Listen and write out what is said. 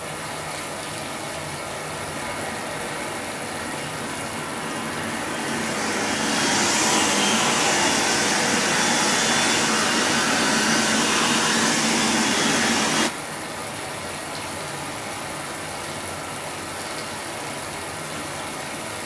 (no speech)